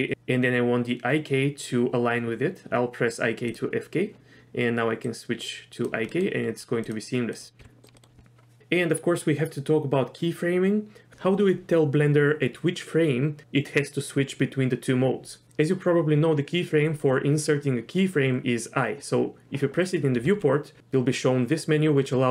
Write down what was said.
and then I want the IK to align with it. I'll press IK to FK, and now I can switch to IK, and it's going to be seamless. And of course, we have to talk about keyframing. How do we tell Blender at which frame it has to switch between the two modes? As you probably know, the keyframe for inserting a keyframe is I. So if you press it in the viewport, you'll be shown this menu, which allows